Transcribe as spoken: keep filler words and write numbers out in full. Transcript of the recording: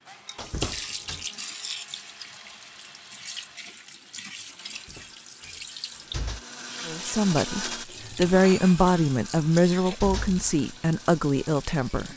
Somebody, the very embodiment of miserable conceit and ugly ill-temper.